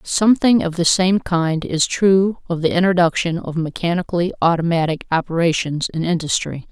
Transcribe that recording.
Something of the same kind is true of the introduction of mechanically automatic operations in industry.